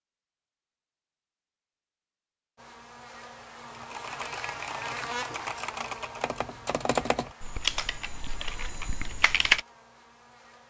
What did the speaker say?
(no speech)